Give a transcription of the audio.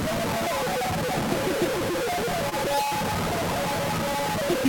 (no speech)